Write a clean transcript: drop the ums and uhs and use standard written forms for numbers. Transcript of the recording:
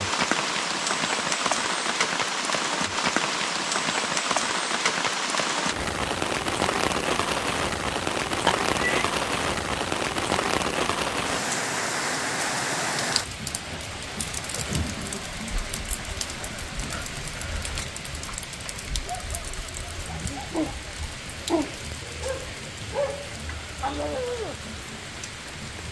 (no speech)